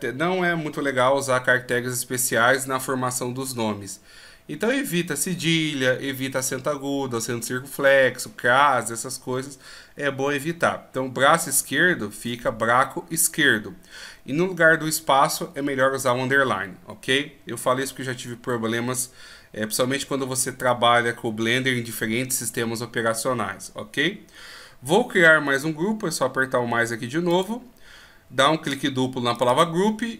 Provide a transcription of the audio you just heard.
não é muito legal usar caracteres especiais na formação dos nomes. Então evita cedilha, evita acento agudo, acento circunflexo, crase, essas coisas é bom evitar. Então braço esquerdo fica braco esquerdo. E no lugar do espaço é melhor usar um underline, ok? Eu falei isso porque já tive problemas, principalmente quando você trabalha com o Blender em diferentes sistemas operacionais, ok? Vou criar mais um grupo, é só apertar o mais aqui de novo. Dá um clique duplo na palavra Group